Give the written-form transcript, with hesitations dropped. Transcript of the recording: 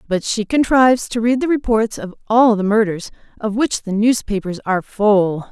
But she contrives to read the reports of all the murders, of which the newspapers are full.